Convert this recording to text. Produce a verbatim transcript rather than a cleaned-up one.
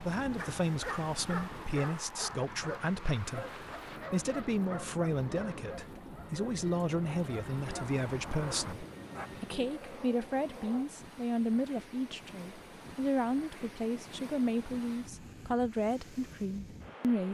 The hand of the famous craftsman, pianist, sculptor and painter, instead of being more frail and delicate, is always larger and heavier than that of the average person. A cake made of red beans lay on the middle of each tray, and around it were placed sugar maple leaves, coloured red and cream, and raisins.